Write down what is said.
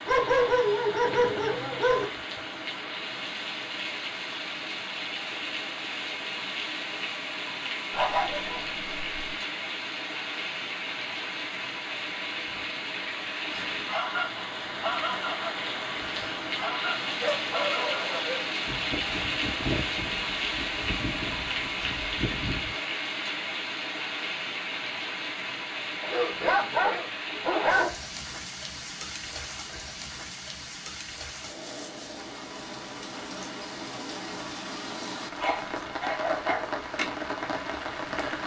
(no speech)